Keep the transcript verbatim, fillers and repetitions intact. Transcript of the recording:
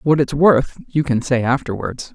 What it's worth, you can say afterwards.